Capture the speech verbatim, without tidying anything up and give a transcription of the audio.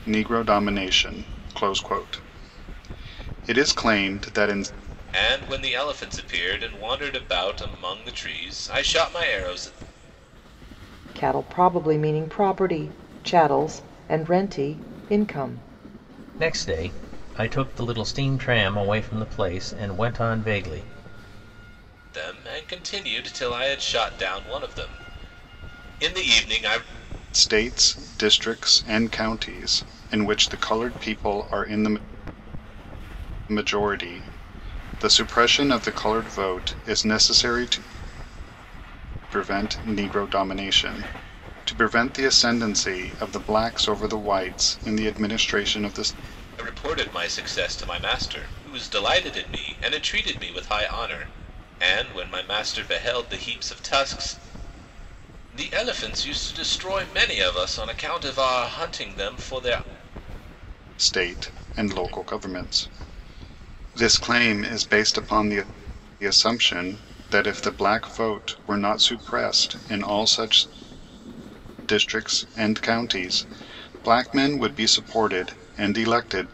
Negro domination, close quote. It is claimed that in And when the elephants appeared and wandered about among the trees, I shot my arrows at them. Cattle probably meaning property, chattels, and rente, income. Next day, I took the little steam tram away from the place and went on vaguely. Them and continued till I had shot down one of them. In the evening I... States, districts, and counties in which the colored people are in the majority. The suppression of the colored vote is necessary to prevent Negro domination, to prevent the ascendancy of the blacks over the whites in the administration of the... I reported my success to my master, who was delighted in me and entreated me with high honor. And when my master beheld the heaps of tusks, the elephants used to destroy many of us on account of our hunting them for their state and local governments. This claim is based upon the, the assumption that if the black vote were not suppressed in all such districts and counties, black men would be supported and elected